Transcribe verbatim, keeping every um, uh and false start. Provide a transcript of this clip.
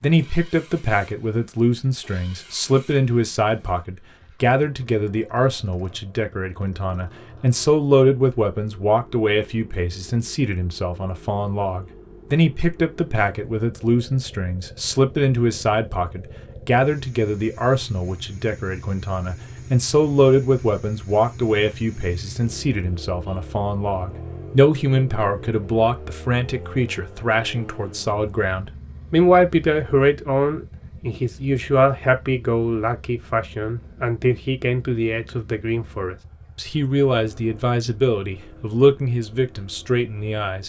Then he picked up the packet with its loosened strings, slipped it into his side pocket, gathered together the arsenal which should decorate Quintana, and so loaded with weapons walked away a few paces and seated himself on a fallen log. Then he picked up the packet with its loosened strings, slipped it into his side pocket, gathered together the arsenal which should decorate Quintana, and so loaded with weapons walked away a few paces and seated himself on a fallen log. No human power could have blocked the frantic creature thrashing towards solid ground. Meanwhile, Peter hurried on in his usual happy-go-lucky fashion until he came to the edge of the green forest. He realized the advisability of looking his victim straight in the eyes,